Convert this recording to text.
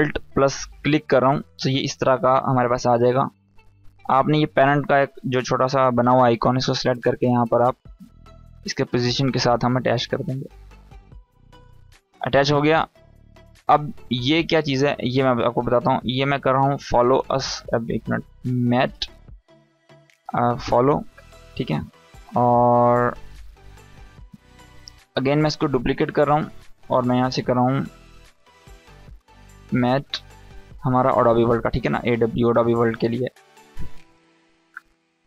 Alt plus click कर रहा हूँ तो ये इस तरह का हमारे पास आ जाएगा। आपने ये पेरेंट का एक जो छोटा सा बना हुआ आइकॉन इसको सिलेक्ट करके यहाँ पर आप इसके पोजीशन के साथ हम अटैच कर देंगे। अटैच हो गया। अब ये क्या चीज़ है ये मैं आपको बताता हूँ। ये मैं कर रहा हूँ फॉलो अस, अब एक मिनट, मैट फॉलो, ठीक है। और अगेन मैं इसको डुप्लीकेट कर रहा हूँ और मैं यहाँ से कर रहा हूँ मैट हमारा Adobe वर्ल्ड का, ठीक है ना, AW Adobe वर्ल्ड के लिए।